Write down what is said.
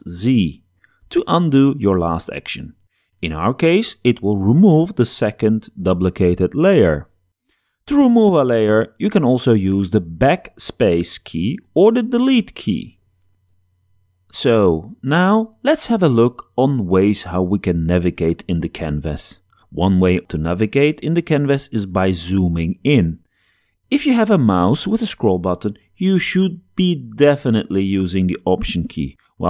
Z to undo your last action. In our case, it will remove the second duplicated layer. To remove a layer, you can also use the backspace key or the delete key. So now let's have a look on ways how we can navigate in the canvas. One way to navigate in the canvas is by zooming in. If you have a mouse with a scroll button, you should be definitely using the Option key, while